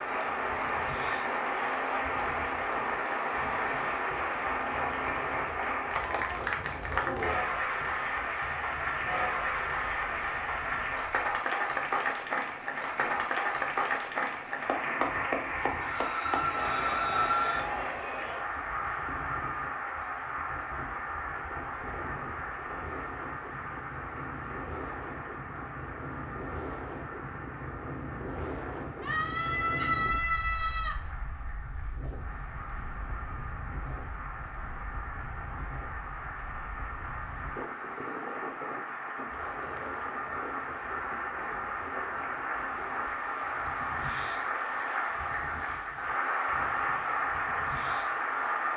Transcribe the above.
(no speech)